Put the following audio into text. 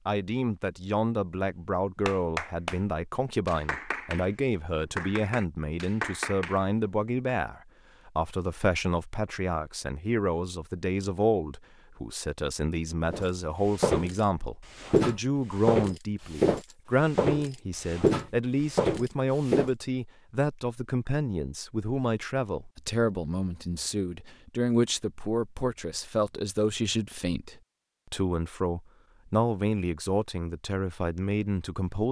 I deemed that yonder black-browed girl had been thy concubine, and I gave her to be a handmaiden to Sir Brian de Bois Guilbert, after the fashion of patriarchs and heroes of the days of old, who set us in these matters a wholesome example. The Jew groaned deeply. Grant me, he said, at least with my own liberty, that of the companions with whom I travel. A terrible moment ensued, during which the poor portress felt as though she should faint. To and fro, now vainly exhorting the terrified maiden to compose